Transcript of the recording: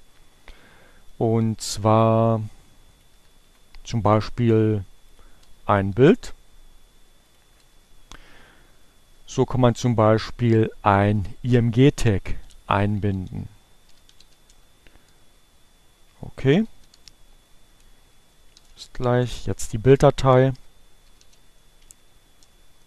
Und zwar zum Beispiel ein Bild. So kann man zum Beispiel ein IMG-Tag einbinden. Okay. Ist gleich jetzt die Bilddatei.